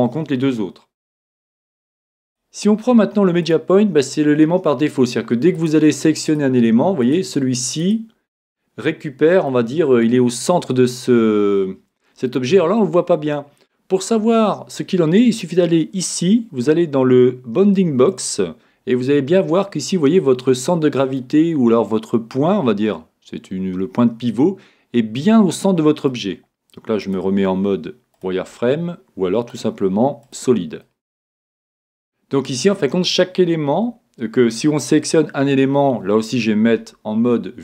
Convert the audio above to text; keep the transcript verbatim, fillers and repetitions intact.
en compte les deux autres. Si on prend maintenant le Media Point, bah c'est l'élément par défaut. C'est-à-dire que dès que vous allez sélectionner un élément, vous voyez, celui-ci récupère, on va dire, il est au centre de ce, cet objet. Alors là, on ne le voit pas bien. Pour savoir ce qu'il en est, il suffit d'aller ici. Vous allez dans le Bounding Box et vous allez bien voir qu'ici, vous voyez, votre centre de gravité ou alors votre point, on va dire, c'est le point de pivot, est bien au centre de votre objet. Donc là, je me remets en mode Wireframe ou alors tout simplement solide. Donc ici, en fin de compte, chaque élément, que si on sélectionne un élément, là aussi je vais mettre en mode